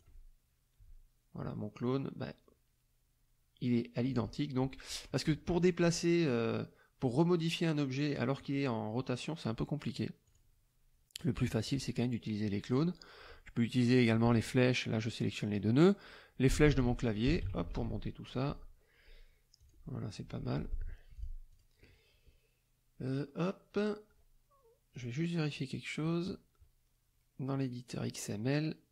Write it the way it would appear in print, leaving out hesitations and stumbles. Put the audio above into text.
Voilà, mon clone, il est à l'identique, donc, parce que pour déplacer, pour remodifier un objet alors qu'il est en rotation, c'est un peu compliqué. Le plus facile, c'est quand même d'utiliser les clones. Je peux utiliser également les flèches, là je sélectionne les 2 nœuds, les flèches de mon clavier, hop, pour monter tout ça. Voilà, c'est pas mal. Hop, je vais juste vérifier quelque chose. Dans l'éditeur XML,